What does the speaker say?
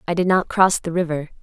I did not cross the river.